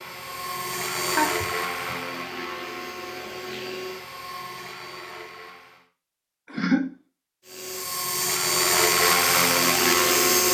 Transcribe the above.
(no speech)